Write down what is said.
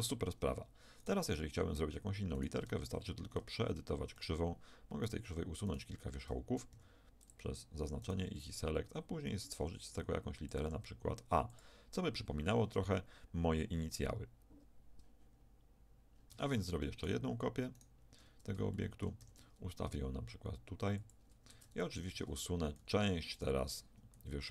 Super sprawa. Teraz jeżeli chciałbym zrobić jakąś inną literkę, wystarczy tylko przeedytować krzywą. Mogę z tej krzywej usunąć kilka wierzchołków przez zaznaczenie ich i select, a później stworzyć z tego jakąś literę, na przykład A, co by przypominało trochę moje inicjały. A więc zrobię jeszcze jedną kopię tego obiektu, ustawię ją na przykład tutaj i oczywiście usunę część teraz